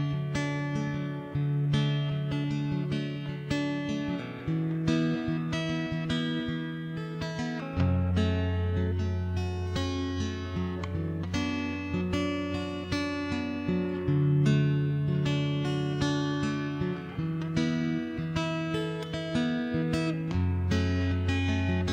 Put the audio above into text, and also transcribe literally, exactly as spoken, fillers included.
(no speech)